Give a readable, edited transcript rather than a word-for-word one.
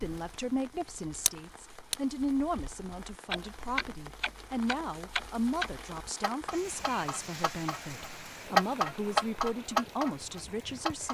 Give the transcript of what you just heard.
Been left her magnificent estates and an enormous amount of funded property, and now a mother drops down from the skies for her benefit. A mother who is reported to be almost as rich as herself.